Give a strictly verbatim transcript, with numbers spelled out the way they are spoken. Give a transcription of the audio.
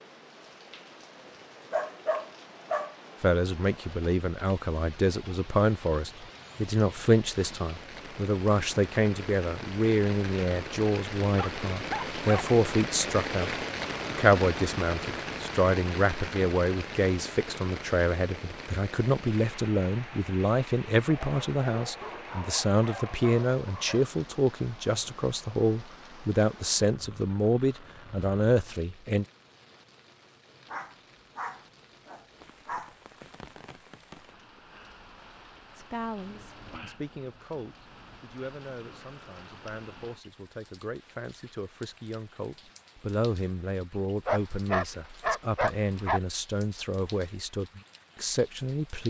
Fellas would make you believe an alkali desert was a pine forest. They did not flinch this time. With a rush they came together, rearing in the air, jaws wide apart. Their forefeet struck out. The cowboy dismounted, striding rapidly away with gaze fixed on the trail ahead of him. But I could not be left alone, with life in every part of the house, and the sound of the piano and cheerful talking just across the hall, without the sense of the morbid and unearthly end. Speaking of colts, did you ever know that sometimes a band of horses will take a great fancy to a frisky young colt? Below him lay a broad open mesa, its upper end within a stone's throw of where he stood, exceptionally pleased.